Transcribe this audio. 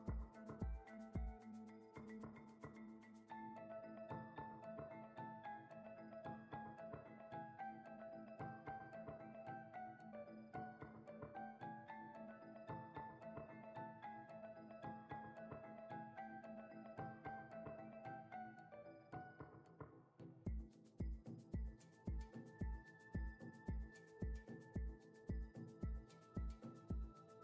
(no speech)